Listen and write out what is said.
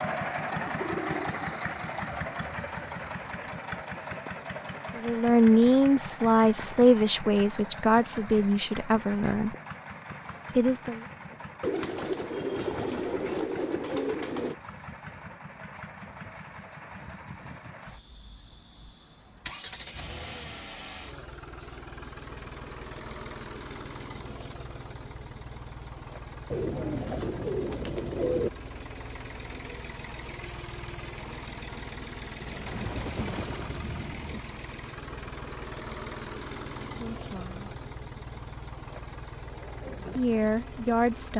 For they learn mean, sly, slavish ways which God forbid you should ever learn. It is the smile. Here, yard stuff.